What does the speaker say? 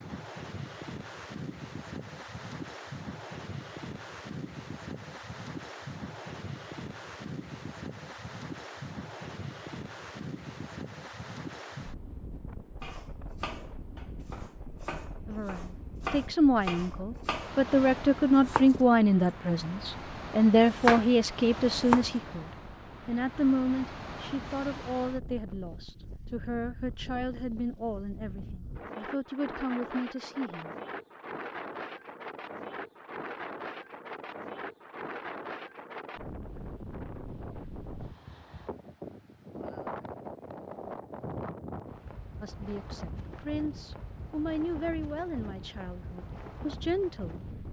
Take some wine, uncle. But the rector could not drink wine in that presence, and therefore he escaped as soon as he could. And at the moment she thought of all that they had lost. To her, her child had been all and everything. I thought you would come with me to see him. Must be accepted. Prince, whom I knew very well in my childhood, was gentle,